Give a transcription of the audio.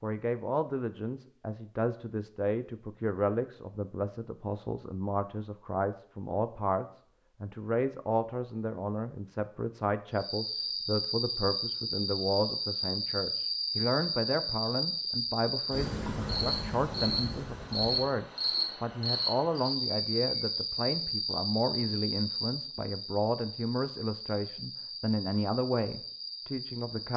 For he gave all diligence, as he does to this day, to procure relics of the blessed Apostles and Martyrs of Christ from all parts, and to raise altars in their honor in separate side chapels, built for the purpose within the walls of the same church. He learned by their parlance and Bible phrases to construct short sentences of small words, but he had all along the idea that the plain people are more easily influenced by a broad and humorous illustration than in any other way. Teaching of the